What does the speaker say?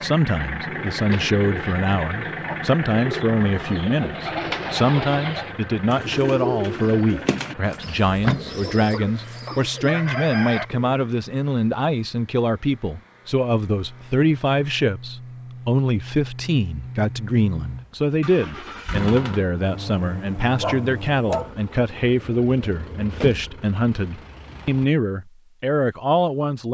Sometimes the sun showed for an hour, sometimes for only a few minutes. Sometimes it did not show at all for a week. Perhaps giants or dragons or strange men might come out of this inland ice and kill our people. So of those 35 ships, only 15 got to Greenland. So they did, and lived there that summer, and pastured their cattle, and cut hay for the winter, and fished and hunted. Nearer, Eric all at once